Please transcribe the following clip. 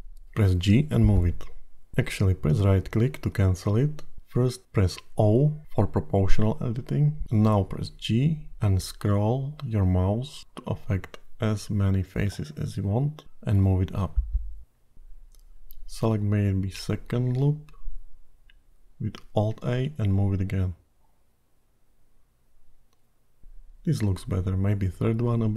Press G and move it. Actually, press right click to cancel it. First press O for proportional editing. Now press G and scroll your mouse to affect as many faces as you want and move it up. Select maybe second loop with Alt A and move it again. This looks better, maybe third one a bit.